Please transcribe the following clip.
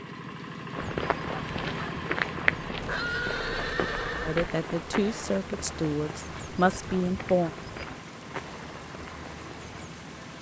Decided that the two circuit stewards must be informed.